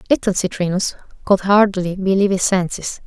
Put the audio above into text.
Little Citrinus could hardly believe his senses.